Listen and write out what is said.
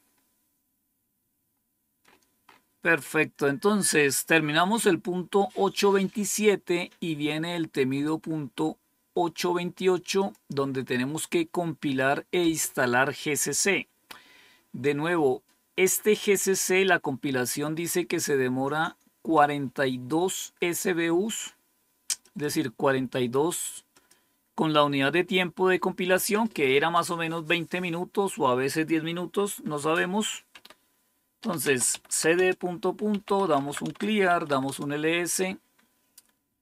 Perfecto, entonces terminamos el punto 827 y viene el temido punto 828 donde tenemos que compilar e instalar GCC. De nuevo, este GCC, la compilación dice que se demora 42 SBUs, es decir, 42 con la unidad de tiempo de compilación, que era más o menos 20 minutos o a veces 10 minutos, no sabemos. Entonces, cd ... damos un clear, damos un ls